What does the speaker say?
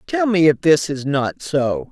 Tell me if this is not so.